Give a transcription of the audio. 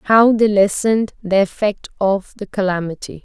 how they lessened the effect of the calamity.